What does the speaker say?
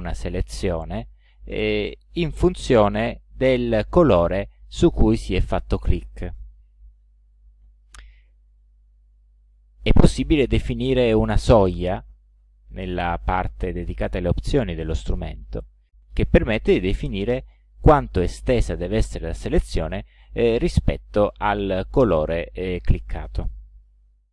una selezione in funzione del colore su cui si è fatto clic. È possibile definire una soglia nella parte dedicata alle opzioni dello strumento che permette di definire quanto estesa deve essere la selezione rispetto al colore cliccato.